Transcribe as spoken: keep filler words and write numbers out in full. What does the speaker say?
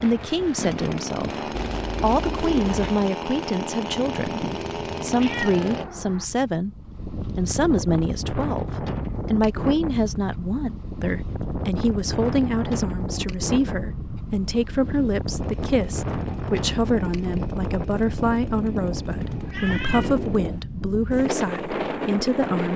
And the king said to himself, "All the queens of my acquaintance have children, some three, some seven, and some as many as twelve, and my queen has not one." And he was holding out his arms to receive her, and take from her lips the kiss which hovered on them like a butterfly on a rosebud, when a puff of wind blew her aside into the arms